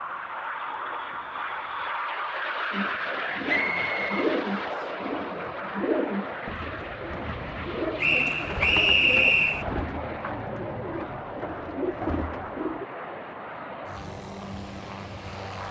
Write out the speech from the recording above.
(no speech)